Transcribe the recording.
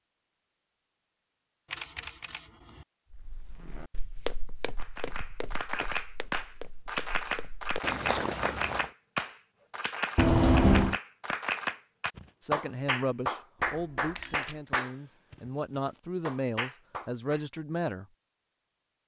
Second-hand rubbish, old boots and pantaloons, and what not through the mails, as registered matter.